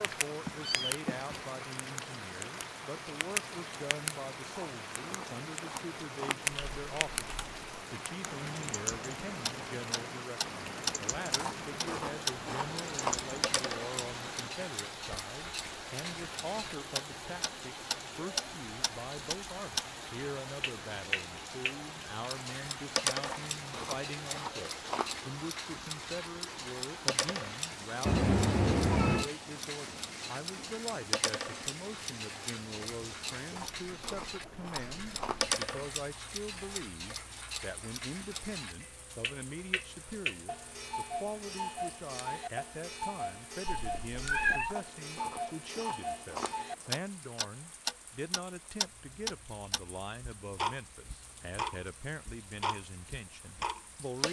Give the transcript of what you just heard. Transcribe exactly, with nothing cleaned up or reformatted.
airport was laid out by the engineers, but the work was done by the soldiers under the supervision of their officers. The chief engineer retained the general director. The latter figured as a general in the late war on the Confederate side, and was author of the tactics first used by both armies. Here another battle ensued, our men dismounting and fighting on foot, in which the Confederates were again routed in great disorder. I was delighted at the promotion of General Rosecrans to a separate command, because I still believe that when independent of an immediate superior, the qualities which I, at that time, credited him with possessing would show themselves. Van Dorn did not attempt to get upon the line above Memphis, as had apparently been his intention.